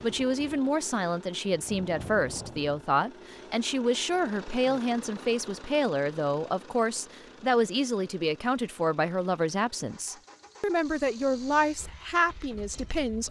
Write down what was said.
But she was even more silent than she had seemed at first, Theo thought, and she was sure her pale, handsome face was paler, though, of course, that was easily to be accounted for by her lover's absence. Remember that your life's happiness depends